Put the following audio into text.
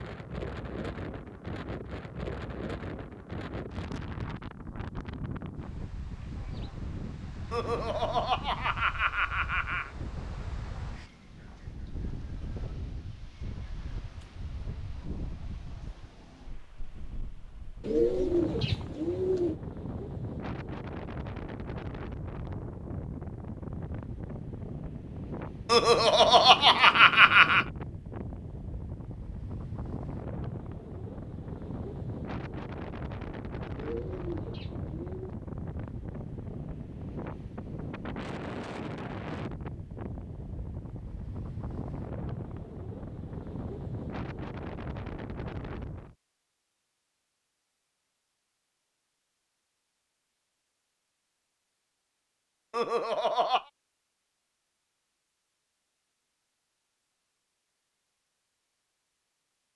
(no speech)